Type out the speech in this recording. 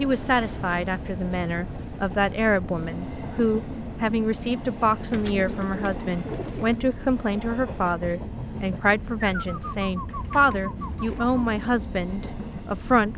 He was satisfied after the manner of that Arab woman, who, having received a box on the ear from her husband, went to complain to her father, and cried for vengeance, saying, "Father, you owe my husband affront